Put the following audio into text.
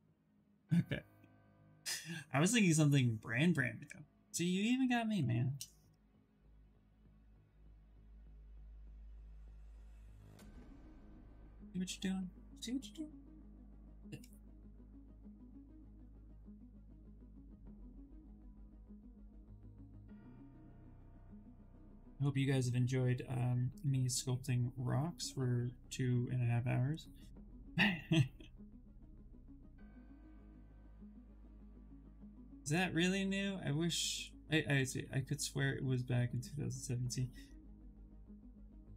Okay. I was thinking something brand new. So you even got me, man. See what you're doing? See what you're doing? I hope you guys have enjoyed me sculpting rocks for 2.5 hours. Is that really new? I wish I could swear it was back in 2017.